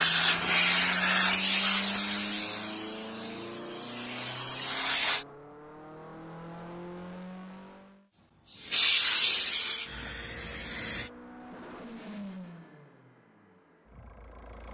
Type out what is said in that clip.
(no speech)